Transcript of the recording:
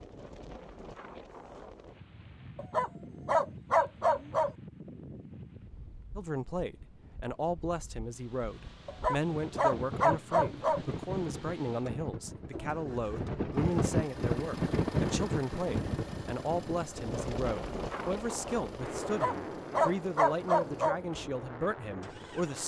Children played, and all blessed him as he rode. Men went to their work unafraid. The corn was brightening on the hills, the cattle lowed, women sang at their work, and children played, and all blessed him as he rode. Whoever skilled withstood him, for either the lightning of the dragon shield had burnt him, or the